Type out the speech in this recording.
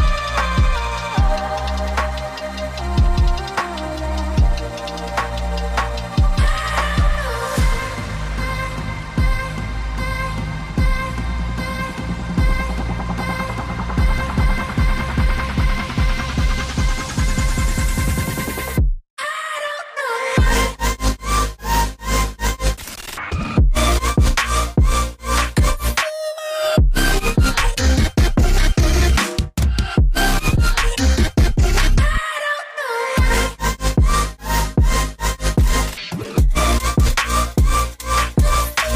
(no speech)